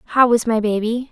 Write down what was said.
How was my baby?